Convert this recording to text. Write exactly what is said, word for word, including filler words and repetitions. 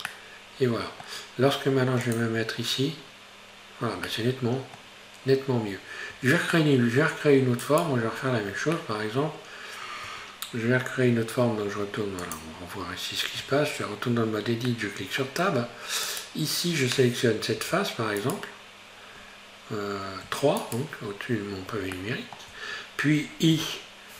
Et voilà. Lorsque maintenant je vais me mettre ici, voilà, ben c'est nettement, nettement mieux. Je vais, recréer une, je vais recréer une autre forme, je vais refaire la même chose par exemple. Je vais recréer une autre forme, donc je retourne, voilà, on va voir ici ce qui se passe. Je retourne dans le mode Edit, je clique sur Tab. Ici je sélectionne cette face par exemple. Euh, trois, donc au-dessus de mon pavé numérique. Puis I,